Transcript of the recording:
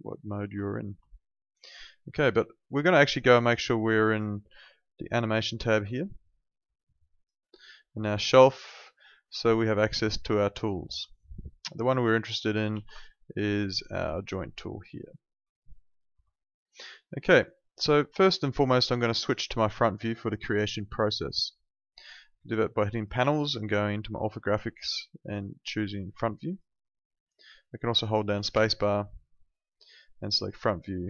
what mode you're in. Okay, but we're going to actually go and make sure we're in the animation tab here. In our shelf, so we have access to our tools. The one we're interested in is our joint tool here. Okay, so first and foremost I'm going to switch to my front view for the creation process. Do that by hitting panels and going into my orthographics and choosing front view. I can also hold down spacebar and select front view